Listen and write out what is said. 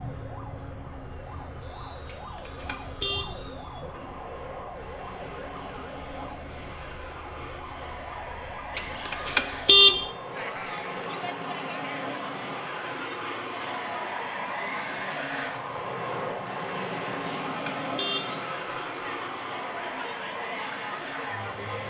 (no speech)